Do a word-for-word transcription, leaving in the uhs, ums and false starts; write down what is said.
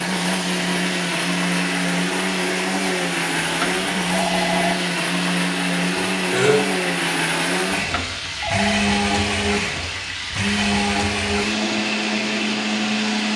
(no speech)